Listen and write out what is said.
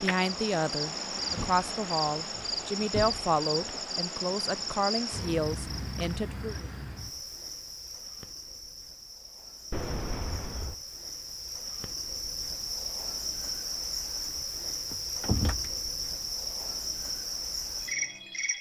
behind the other. Across the hall, Jimmie Dale followed and close at Carling's heels entered the room.